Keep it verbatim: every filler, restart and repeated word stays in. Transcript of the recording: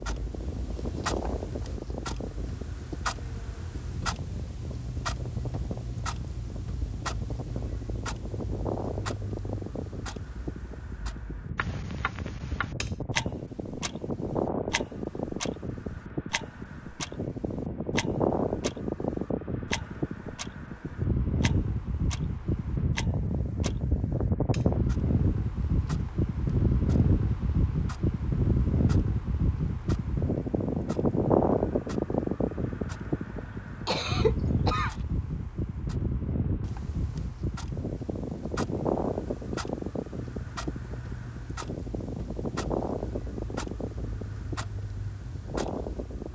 (no speech)